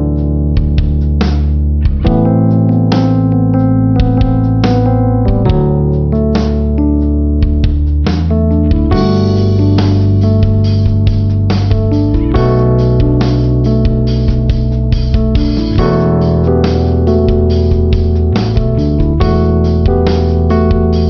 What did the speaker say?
(no speech)